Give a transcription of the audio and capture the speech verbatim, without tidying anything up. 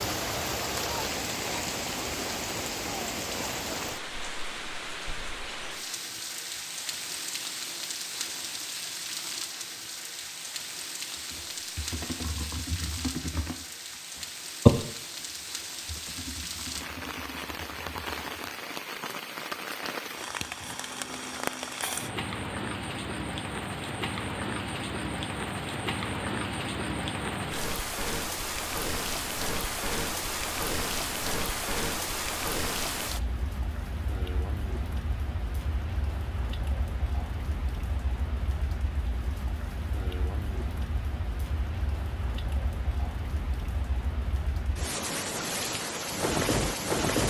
(no speech)